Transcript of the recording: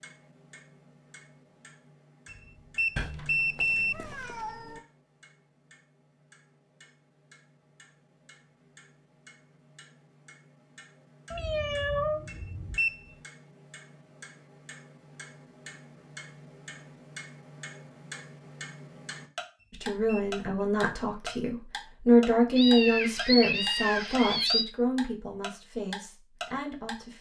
To ruin, I will not talk to you, nor darken your young spirit with sad thoughts which grown people must face, and ought to